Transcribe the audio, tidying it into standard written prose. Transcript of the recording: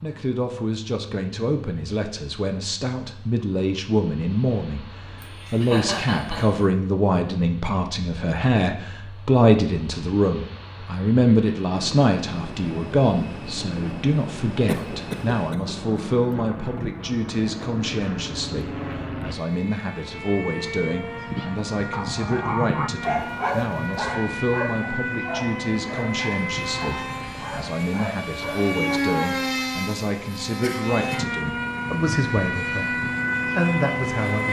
Nekhludoff was just going to open his letters when a stout, middle-aged woman in mourning, a lace cap covering the widening parting of her hair, glided into the room. I remembered it last night after you were gone, so do not forget. Now I must fulfill my public duties conscientiously, as I'm in the habit of always doing, and as I consider it right to do. Now I must fulfill my public duties conscientiously, as I'm in the habit of always doing, and as I consider it right to do. That was his way with her, and that was how I